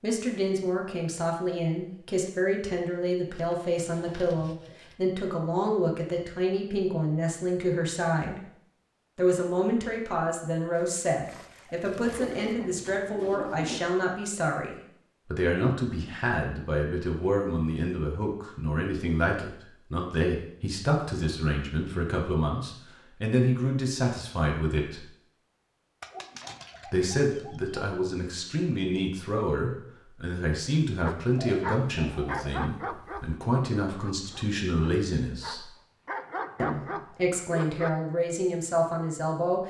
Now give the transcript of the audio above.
Mr. Dinsmore came softly in, kissed very tenderly the pale face on the pillow, then took a long look at the tiny pink one nestling to her side. There was a momentary pause, then Rose said, "If it puts an end to this dreadful war, I shall not be sorry." "But they are not to be had by a bit of worm on the end of a hook, nor anything like it. Not they. He stuck to this arrangement for a couple of months, and then he grew dissatisfied with it. They said that I was an extremely neat thrower, and that I seemed to have plenty of gumption for the thing, and quite enough constitutional laziness," exclaimed Harold, raising himself on his elbow